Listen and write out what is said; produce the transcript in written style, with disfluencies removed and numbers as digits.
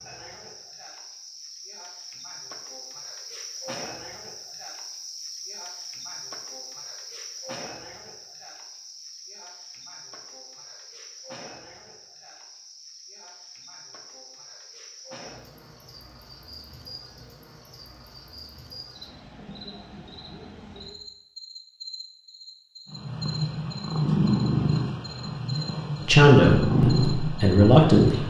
Chanda, and reluctantly,